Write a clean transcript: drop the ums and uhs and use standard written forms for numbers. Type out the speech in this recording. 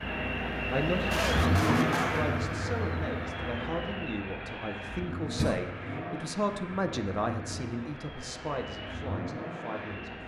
I nodded I was so amazed that I hardly knew what to either think or say. It was hard to imagine that I had seen him eat up his spiders and flies not 5 minutes before.